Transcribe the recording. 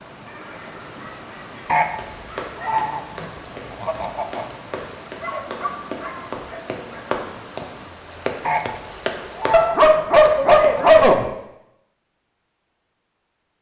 (no speech)